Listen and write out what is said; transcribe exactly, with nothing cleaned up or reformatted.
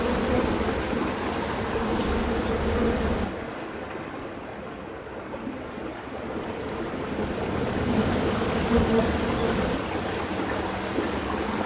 (no speech)